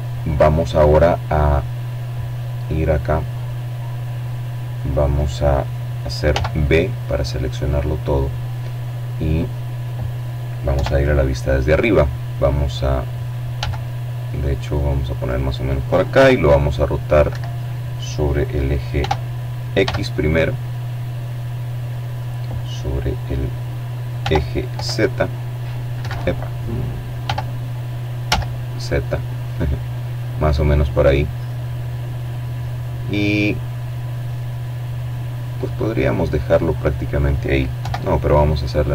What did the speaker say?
Vamos ahora a ir acá, vamos a hacer B para seleccionarlo todo y vamos a ir a la vista desde arriba. Vamos a poner más o menos por acá y lo vamos a rotar sobre el eje X primero, sobre el eje Z, más o menos por ahí, y pues podríamos dejarlo prácticamente ahí, no, pero vamos a hacerle